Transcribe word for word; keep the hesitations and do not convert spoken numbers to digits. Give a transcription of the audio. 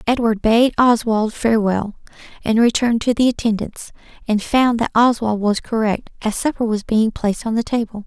Edward bade Oswald farewell, and returned to the attendants, and found that Oswald was correct, as supper was being placed on the table.